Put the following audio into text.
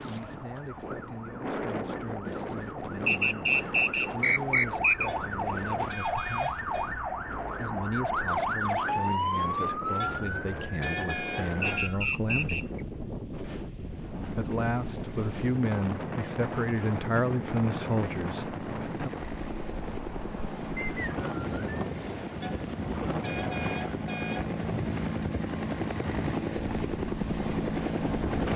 We stand expecting the Earth's mainstream to slip to no end, and everyone is expecting the inevitable catastrophe. As many as possible must join hands as closely as they can to withstand the general calamity. At last, with a few men, he separated entirely from the soldiers.